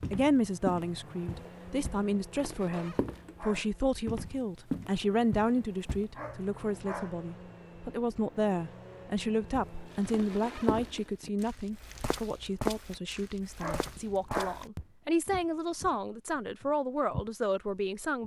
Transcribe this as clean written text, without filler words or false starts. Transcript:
Again Mrs. Darling screamed, this time in distress for him, for she thought he was killed, and she ran down into the street to look for his little body. But it was not there, and she looked up, and in the black night she could see nothing but what she thought was a shooting star. As he walked along, and he sang a little song that sounded for all the world as though it were being sung